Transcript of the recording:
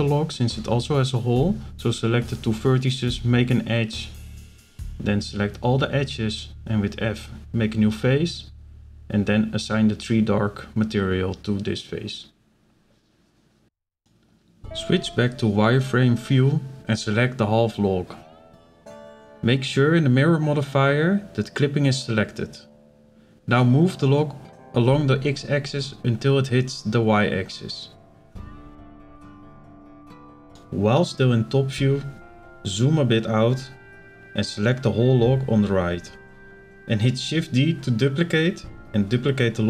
log since it also has a hole. So select the 2 vertices, make an edge, then select all the edges and with F make a new face and then assign the 3 dark material to this face. Switch back to wireframe view and select the half log. Make sure in the mirror modifier that clipping is selected. Now move the log along the x-axis until it hits the y-axis. While still in top view, zoom a bit out and select the whole log on the right. And hit Shift D to duplicate and duplicate the log